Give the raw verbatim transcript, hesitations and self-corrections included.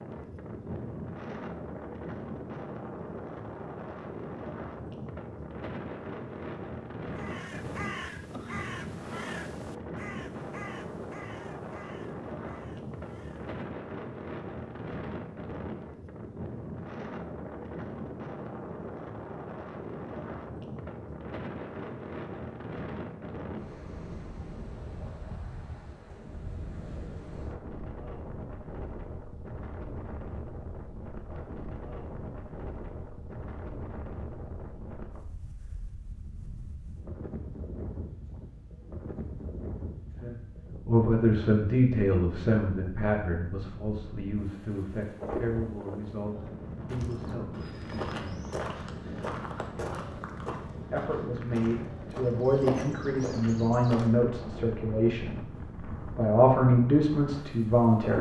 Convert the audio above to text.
Or whether some detail of sound and pattern was falsely used to effect terrible results, he was helpless. Effort was made to avoid the increase in the volume of notes in circulation by offering inducements to voluntary